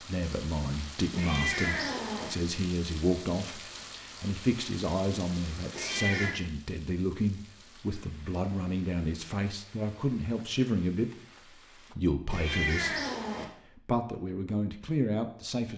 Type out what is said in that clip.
Never mind Dick Marston, says he as he walked off, and he fixed his eyes on me, that savage and deadly looking, with the blood running down his face, that I couldn't help shivering a bit. You'll pay for this. But that we were going to clear out the safest